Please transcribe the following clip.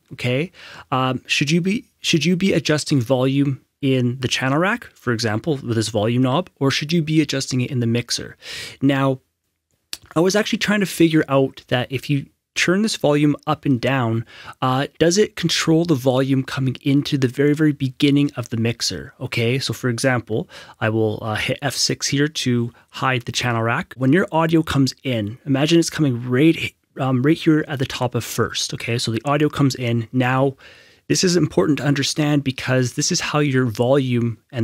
Okay. Should you be adjusting volume in the channel rack, for example, with this volume knob, or should you be adjusting it in the mixer? Now, I was actually trying to figure out that if you turn this volume up and down, does it control the volume coming into the very, very beginning of the mixer? Okay, so for example, I will hit F6 here to hide the channel rack. When your audio comes in, imagine it's coming right here at the top of first. Okay, so the audio comes in. Now, this is important to understand because this is how your volume and